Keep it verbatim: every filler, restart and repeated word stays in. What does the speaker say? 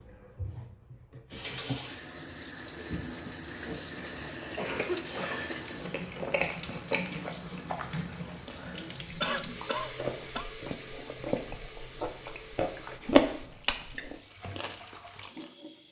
(no speech)